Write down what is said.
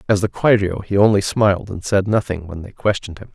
As the Kwairyō, he only smiled and said nothing when they questioned him.